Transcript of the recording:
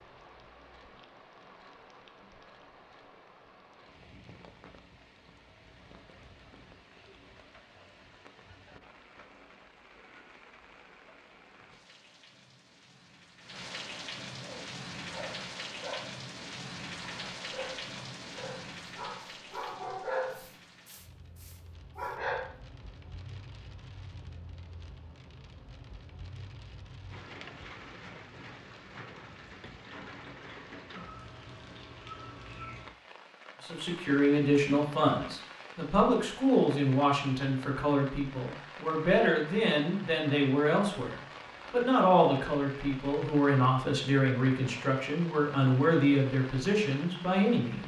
Securing additional funds. The public schools in Washington for colored people were better then than they were elsewhere. But not all the colored people who were in office during Reconstruction were unworthy of their positions by any means.